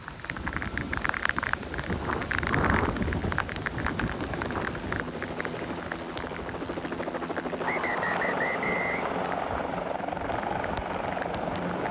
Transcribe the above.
(no speech)